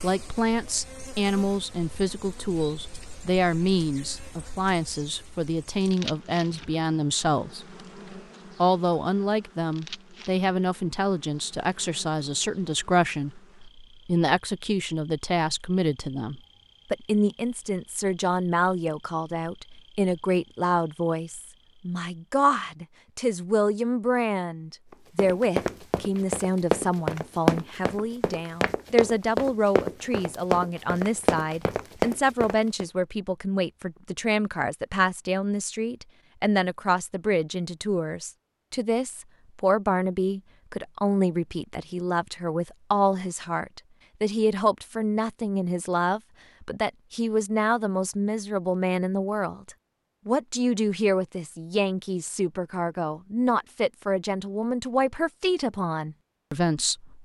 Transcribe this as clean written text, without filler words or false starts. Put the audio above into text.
Like plants, animals, and physical tools, they are means, appliances for the attaining of ends beyond themselves. Although, unlike them, they have enough intelligence to exercise a certain discretion in the execution of the task committed to them. But in the instant Sir John Malyoe called out, in a great loud voice, "My God, 'tis William Brand!" Therewith came the sound of someone falling heavily down. There's a double row of trees along it on this side, and several benches where people can wait for the tram cars that pass down the street and then across the bridge into Tours. To this, poor Barnaby could only repeat that he loved her with all his heart, that he had hoped for nothing in his love, but that he was now the most miserable man in the world. "What do you do here with this Yankee supercargo, not fit for a gentlewoman to wipe her feet upon?" Vence